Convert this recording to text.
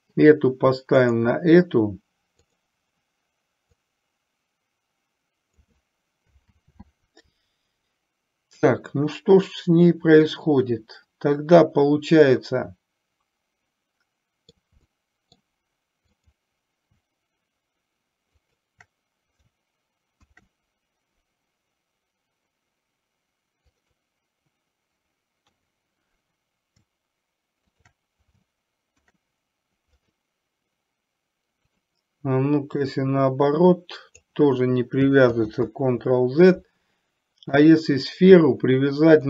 Эту поставим на эту. Так, ну что ж с ней происходит? Тогда получается... А ну-ка, если наоборот, тоже не привязывается Ctrl-Z. А если сферу привязать